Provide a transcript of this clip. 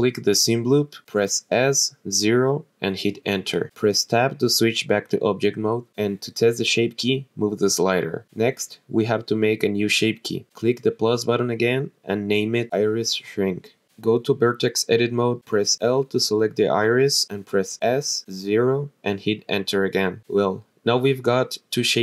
Click the sim loop, press S, 0 and hit enter. Press tab to switch back to object mode, and to test the shape key, move the slider. Next, we have to make a new shape key. Click the plus button again and name it Iris Shrink. Go to vertex edit mode, press L to select the iris and press S, 0 and hit enter again. Well, now we've got two shapes